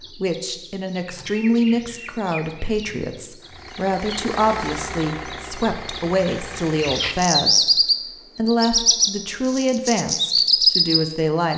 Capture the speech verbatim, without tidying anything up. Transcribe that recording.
which, in an extremely mixed crowd of patriots, rather too obviously swept away silly old fads, and left the truly advanced to do as they liked.